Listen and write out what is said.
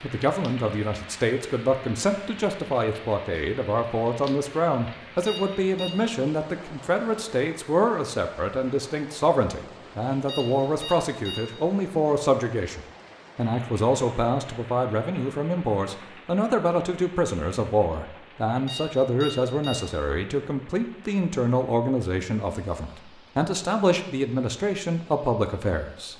But the government of the United States could not consent to justify its blockade of our ports on this ground, as it would be an admission that the Confederate States were a separate and distinct sovereignty, and that the war was prosecuted only for subjugation. An act was also passed to provide revenue from imports, another relative to prisoners of war, and such others as were necessary to complete the internal organization of the government, and establish the administration of public affairs.